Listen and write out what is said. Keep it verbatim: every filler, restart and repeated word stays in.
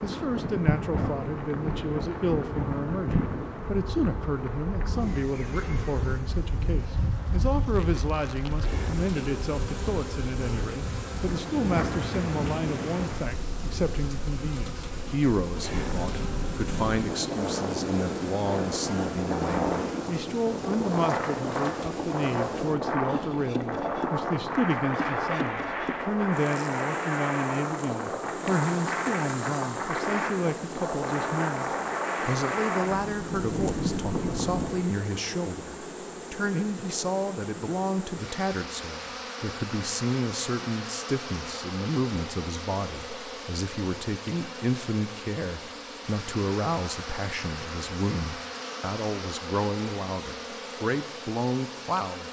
His first and natural thought had been that she was ill from her emerging; but it soon occurred to him that somebody would have written for her in such a case. His offer of his lodging must have commended itself to Tillotson at any rate, for the schoolmaster sent him a line of warm thanks, accepting the convenience. Heroes, he thought, could find excuses in that long soothing way. They strolled undemonstratively up the nave towards the altar railing, which they stood against in silence, turning then and walking down the nave again, her hand still on his arm, precisely like a couple just married. Presently the latter heard a voice talking softly near his shoulder. Turning, he saw that it belonged to the tattered soul. There could be seen a certain stiffness in the movements of his body, as if he were taking infinite care not to arouse the passion of his wound. The battle was growing louder. Great blown clouds